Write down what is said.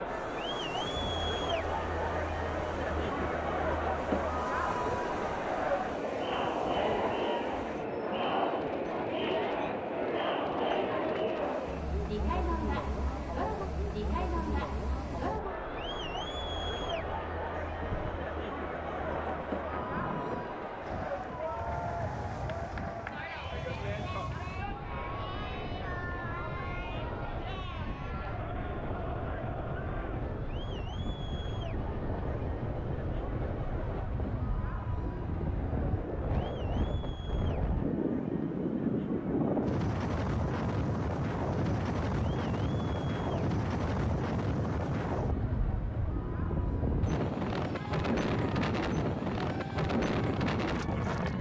(no speech)